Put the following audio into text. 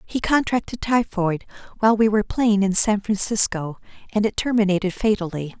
He contracted typhoid while we were playing in San Francisco, and it terminated fatally.